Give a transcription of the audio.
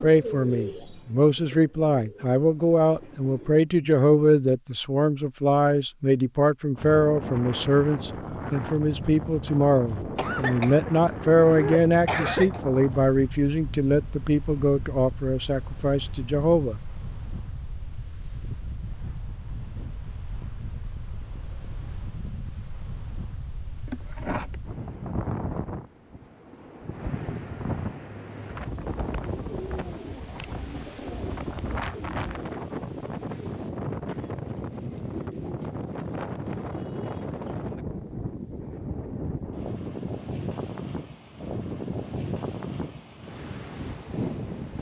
Pray for me." Moses replied, "I will go out and will pray to Jehovah that the swarms of flies may depart from Pharaoh, from his servants, and from his people tomorrow. And let not Pharaoh again act deceitfully by refusing to let the people go to offer a sacrifice to Jehovah."